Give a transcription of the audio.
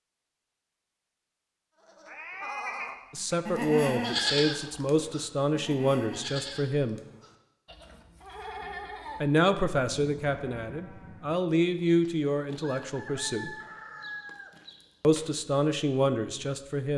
A separate world that saves its most astonishing wonders just for him. And now, Professor, the captain added, I'll leave you to your intellectual pursuit. Most astonishing wonders just for him.